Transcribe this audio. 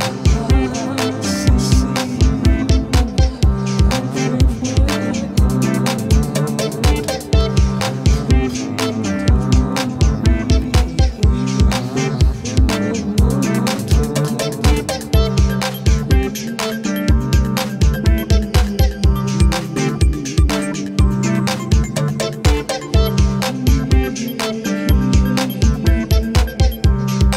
(no speech)